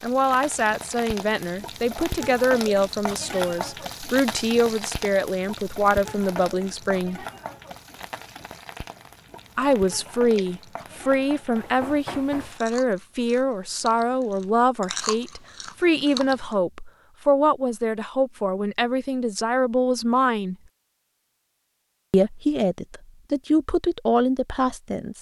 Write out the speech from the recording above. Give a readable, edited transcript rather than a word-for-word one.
And while I sat studying Ventnor, they put together a meal from the stores, brewed tea over the spirit lamp with water from the bubbling spring. I was free from every human fetter of fear or sorrow or love or hate, free even of hope, for what was there to hope for when everything desirable was mine? Here he added that you put it all in the past tense,